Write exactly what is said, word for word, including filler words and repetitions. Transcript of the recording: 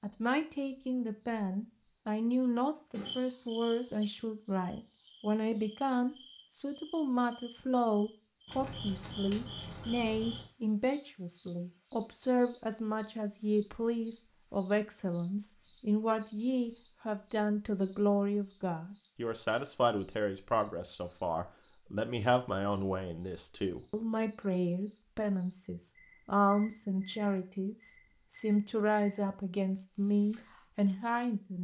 At my taking the pen, I knew not the first word I should write. When I began, suitable matter flowed copiously, nay, impetuously. Observe as much as ye please of excellence in what ye have done to the glory of God. You are satisfied with Harry's progress so far. Let me have my own way in this too. All my prayers, penances, alms, and charities seem to rise up against me and heighten